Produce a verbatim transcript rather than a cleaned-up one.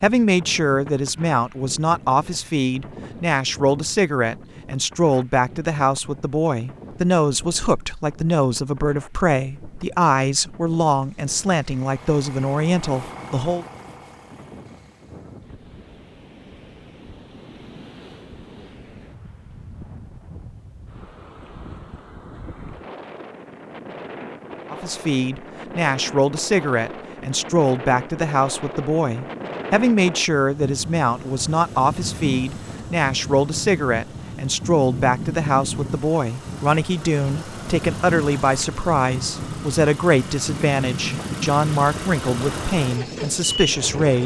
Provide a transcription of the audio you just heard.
Having made sure that his mount was not off his feed, Nash rolled a cigarette and strolled back to the house with the boy. The nose was hooked like the nose of a bird of prey. The eyes were long and slanting like those of an oriental. The whole off his feed, Nash rolled a cigarette and strolled back to the house with the boy. Having made sure that his mount was not off his feed, Nash rolled a cigarette and strolled back to the house with the boy. Ronicky Doone, taken utterly by surprise, was at a great disadvantage. John Mark wrinkled with pain and suspicious rage.